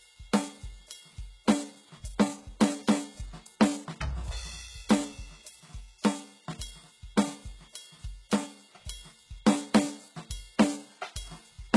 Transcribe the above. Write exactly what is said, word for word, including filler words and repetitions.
(no speech)